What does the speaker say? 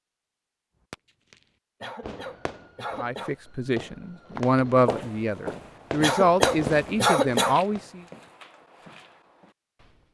by fixed positions, one above the other. The result is that each of them always sees